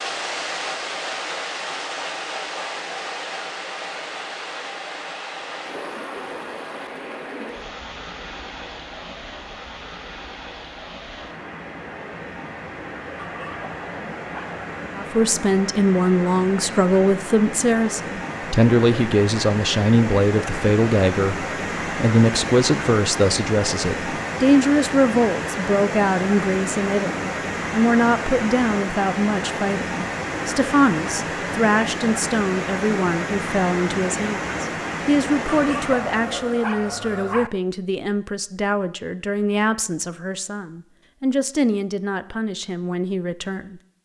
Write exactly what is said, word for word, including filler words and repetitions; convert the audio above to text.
Were spent in one long struggle with Themyscirus. Tenderly he gazes on the shining blade of the fatal dagger, and an exquisite verse thus addresses it. Dangerous revolts broke out in Greece and Italy, and were not put down without much fighting. Stephanus thrashed and stoned every one who fell into his hands. He is reported to have actually administered a whipping to the Empress Dowager during the absence of her son, and Justinian did not punish him when he returned.